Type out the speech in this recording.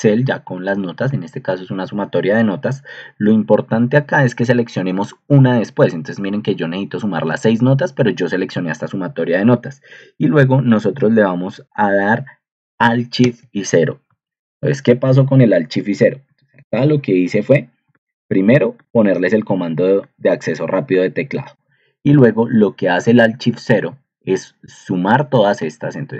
Excel ya con las notas, en este caso es una sumatoria de notas. Lo importante acá es que seleccionemos una después, entonces miren que yo necesito sumar las 6 notas, pero yo seleccioné esta sumatoria de notas. Y luego nosotros le vamos a dar Alt Shift y 0. Entonces, ¿qué pasó con el Alt Shift y 0? Acá lo que hice fue, primero, ponerles el comando de acceso rápido de teclado. Y luego lo que hace el Alt Shift 0 es sumar todas estas, entonces